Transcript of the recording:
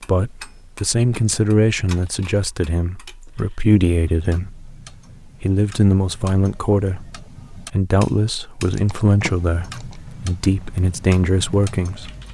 but the same consideration that suggested him repudiated him. He lived in the most violent quarter, and doubtless was influential there, and deep in its dangerous workings.